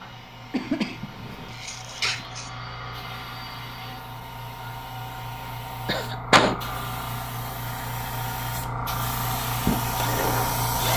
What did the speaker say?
(no speech)